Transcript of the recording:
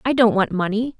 I don't want money.